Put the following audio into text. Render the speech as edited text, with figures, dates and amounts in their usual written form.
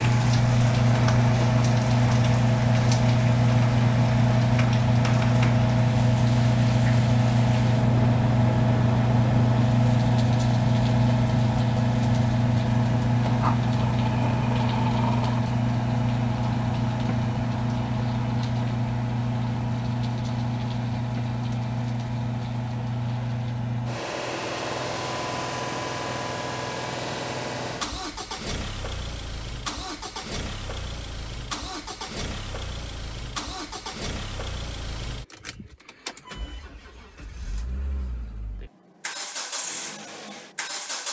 (no speech)